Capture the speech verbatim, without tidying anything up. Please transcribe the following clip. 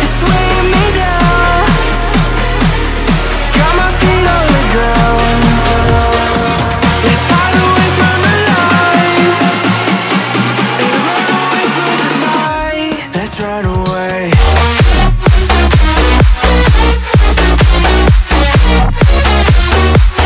(no speech)